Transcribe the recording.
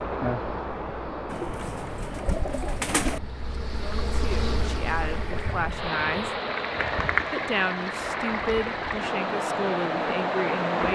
She added with flashing eyes. Sit down, you stupid. Ushanka scolded with angry and